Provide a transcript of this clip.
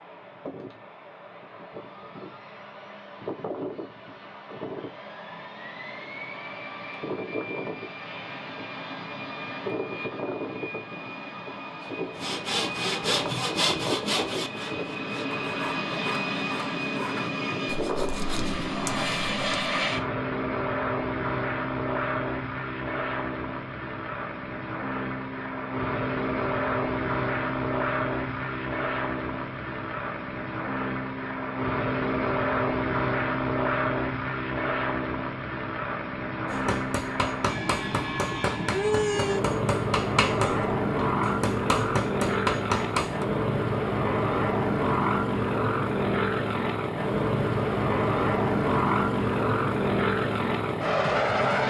(no speech)